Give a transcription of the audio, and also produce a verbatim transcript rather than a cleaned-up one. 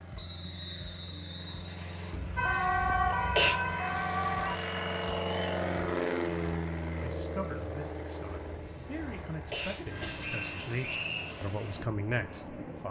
I discovered a mystic sign, very unexpected, as nature of what was coming next.